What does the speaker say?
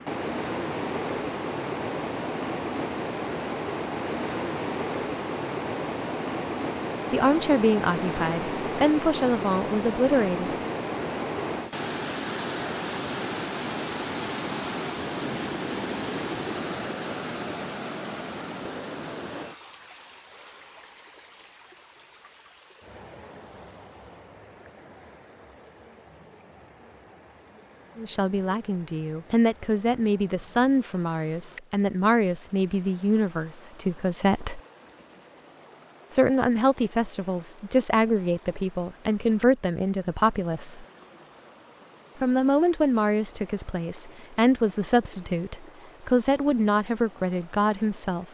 The armchair being occupied, M. Fauchelevent was obliterated. Shall be lacking to you, and that Cosette may be the sun for Marius, and that Marius may be the universe to Cosette. Certain unhealthy festivals disaggregate the people and convert them into the populace. From the moment when Marius took his place and was the substitute, Cosette would not have regretted God himself